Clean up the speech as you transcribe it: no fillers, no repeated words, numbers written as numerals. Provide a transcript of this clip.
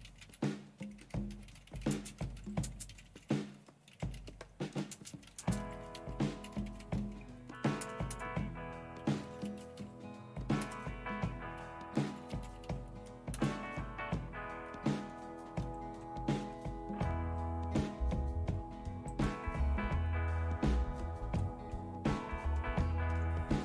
(no speech)